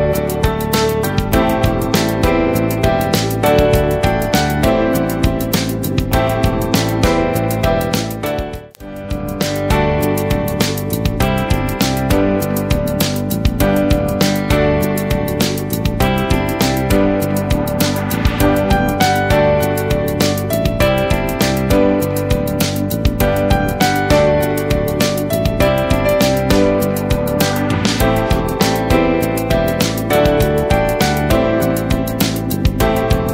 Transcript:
(no speech)